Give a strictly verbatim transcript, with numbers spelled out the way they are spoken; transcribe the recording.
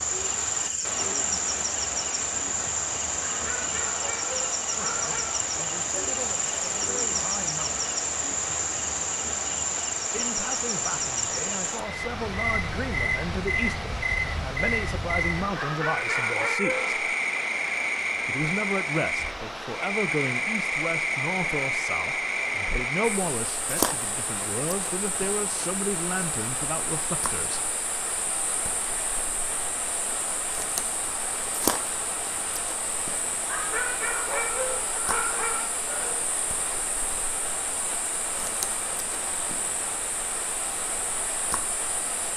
Back in the day, I saw several large Greenlandmen to the eastward, and many surprising mountains of ice in those seas. It was never at rest, but forever going east, west, north, or south, and paid no more respect to the different worlds than if they were so many lanterns without reflectors.